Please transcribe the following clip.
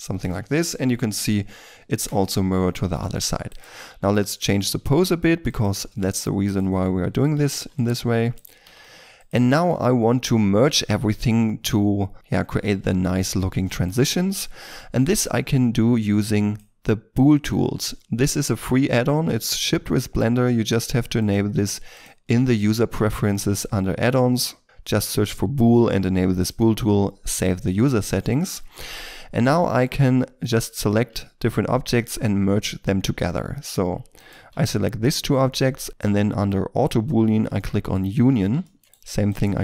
something like this, and you can see it's also mirrored to the other side. Now let's change the pose a bit, because that's the reason why we are doing this in this way. And now I want to merge everything to create the nice looking transitions. And this I can do using the Bool tools. This is a free add-on. It's shipped with Blender. You just have to enable this in the user preferences under add-ons. Just search for Bool and enable this Bool tool, save the user settings. And now I can just select different objects and merge them together. So I select these two objects, and then under Auto Boolean, I click on Union. Same thing I